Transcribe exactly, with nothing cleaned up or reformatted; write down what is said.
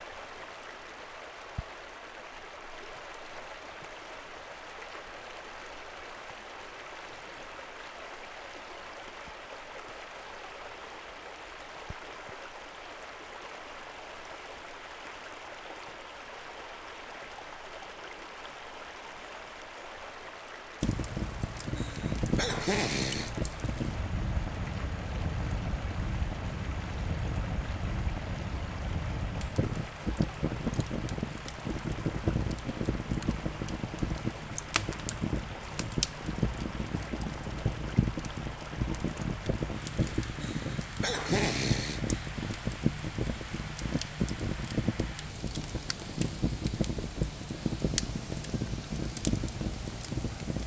(no speech)